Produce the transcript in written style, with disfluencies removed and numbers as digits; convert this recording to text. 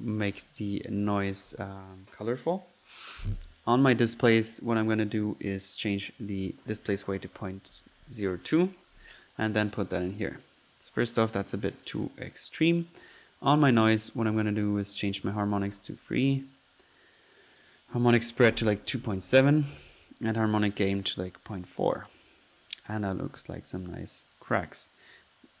make the noise colorful. On my displays, what I'm going to do is change the displace weight to 0.02 and then put that in here. So first off, that's a bit too extreme. On my noise, what I'm going to do is change my harmonics to 3, harmonic spread to like 2.7, and harmonic gain to like 0.4. And that looks like some nice cracks.